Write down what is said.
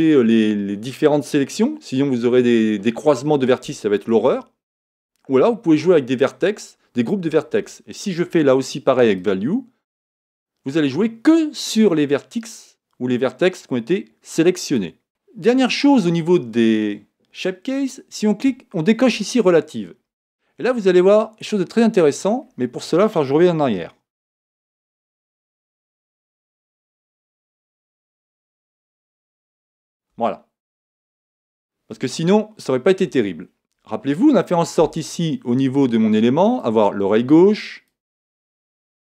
les différentes sélections. Sinon, vous aurez des croisements de vertices, ça va être l'horreur. Ou là, vous pouvez jouer avec des vertex, des groupes de vertex. Et si je fais là aussi pareil avec value, vous allez jouer que sur les vertex ou les vertex qui ont été sélectionnés. Dernière chose au niveau des shape case, si on clique, on décoche ici relative. Et là, vous allez voir quelque chose de très intéressant, mais pour cela, il va falloir que je revienne en arrière. Voilà. Parce que sinon, ça n'aurait pas été terrible. Rappelez-vous, on a fait en sorte ici, au niveau de mon élément, avoir l'oreille gauche,